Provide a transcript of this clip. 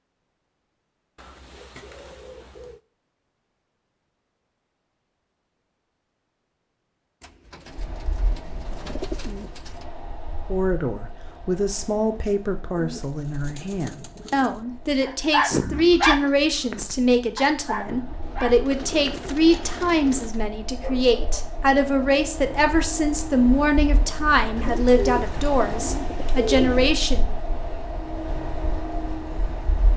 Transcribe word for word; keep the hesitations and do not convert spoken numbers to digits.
Corridor with a small paper parcel in her hand. Know that it takes three generations to make a gentleman, but it would take three times as many to create, out of a race that ever since the morning of time had lived out of doors, a generation